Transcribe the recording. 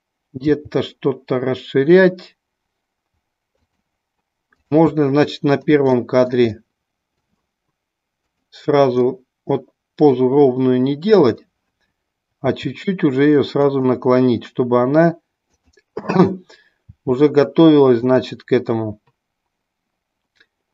где-то что-то расширять. Можно, значит, на первом кадре сразу вот позу ровную не делать, а чуть-чуть уже ее сразу наклонить, чтобы она уже готовилась, значит, к этому,